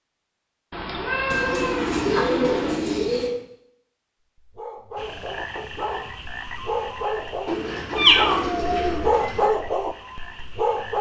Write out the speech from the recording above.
(no speech)